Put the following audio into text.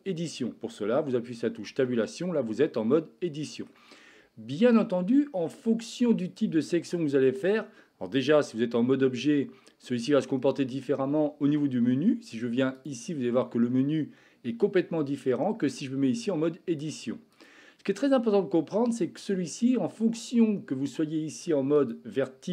édition. Pour cela, vous appuyez sur la touche tabulation. Là, vous êtes en mode édition. Bien entendu, en fonction du type de sélection que vous allez faire, alors déjà, si vous êtes en mode objet, celui-ci va se comporter différemment au niveau du menu. Si je viens ici, vous allez voir que le menu est complètement différent que si je me mets ici en mode édition. Ce qui est très important de comprendre, c'est que celui-ci, en fonction que vous soyez ici en mode vertical,